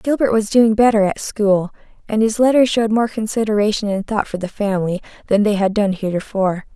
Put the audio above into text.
Gilbert was doing better at school, and his letters showed more consideration and thought for the family than they had done heretofore.